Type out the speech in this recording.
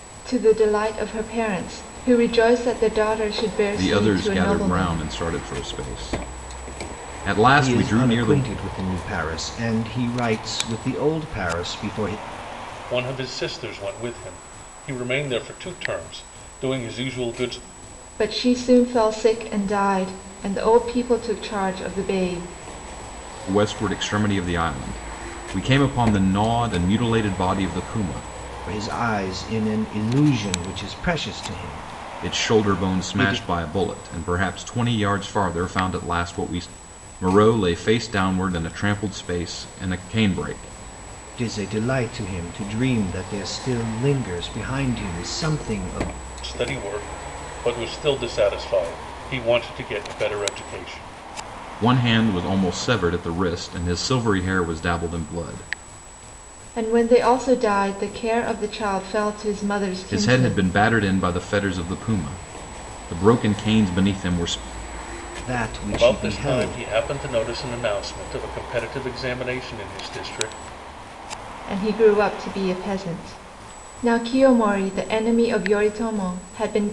to the delight of her parents, who rejoiced that their daughter should bear seed to a nobleman. The others gathered round and started for a space. At last we drew near the... He is unacquainted with the new Paris, and he writes with the old Paris before he... One of his sisters went with him. He remained there for 2 terms, doing his usual good... But she soon fell sick and died, and the old people took charge of the babe. The westward extremity of the island, we came upon the gnawed and mutilated body of the puma. His eyes in an illusion which is precious to him. Its shoulder bone smashed by a bullet, and perhaps 20 yards farther found at last what we... Moreau lay face downward in a trampled space and a canebrake. It is a delight to him to dream that there still lingers behind him something of steady work, but was still dissatisfied. He wanted to get a better education. One hand was almost severed at the wrist, and his silvery hair was dabbled in blood. And when they also died, the care of the child fell to his mother's kinsman. His head had been battered in by the fetters of the puma. The broken canes beneath him were... That which about this time, he happened to notice an announcement of a competitive examination in his district. And he grew up to be a peasant. Now Kiyomori, the enemy of Yoritomo, had been